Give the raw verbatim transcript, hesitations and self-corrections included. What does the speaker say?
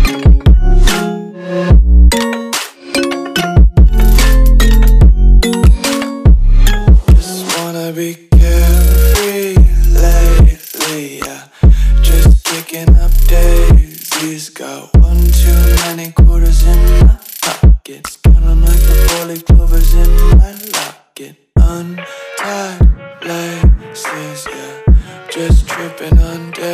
(no speech)